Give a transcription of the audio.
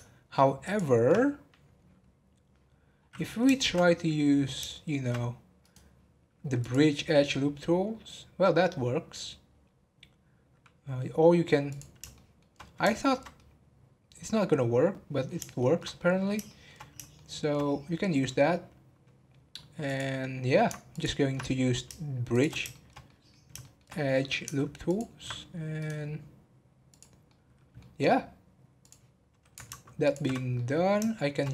However, if we try to use, you know, the bridge edge loop tools, well, that works. Or you can, I thought it's not gonna work, but it works apparently. So you can use that. And yeah, I'm just going to use bridge edge loop tools, and yeah, that being done, I can